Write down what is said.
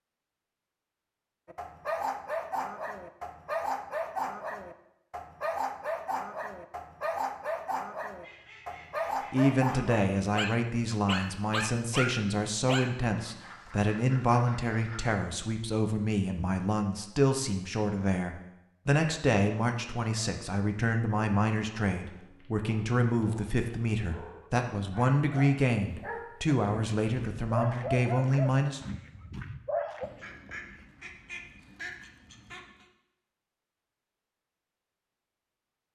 Even today, as I write these lines, my sensations are so intense that an involuntary terror sweeps over me and my lungs still seem short of air. The next day, March 26, I returned to my miner's trade, working to remove the 5th meter. That was 1 degree gained. 2 hours later, the thermometer gave only -.